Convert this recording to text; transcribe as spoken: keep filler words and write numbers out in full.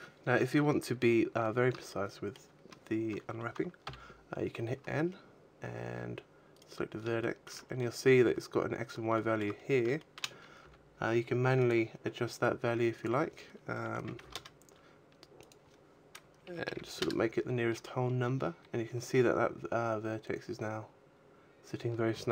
Now if you want to be uh, very precise with the unwrapping, uh, you can hit N and select the vertex, and you'll see that it's got an X and Y value here. Uh, you can manually adjust that value if you like, um, and just sort of make it the nearest whole number, and you can see that that uh, vertex is now sitting very snug.